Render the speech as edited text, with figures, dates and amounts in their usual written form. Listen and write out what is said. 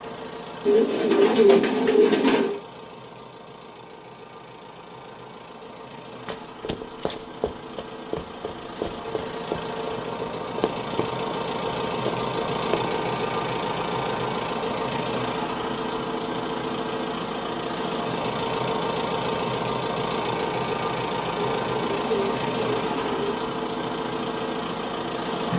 (no speech)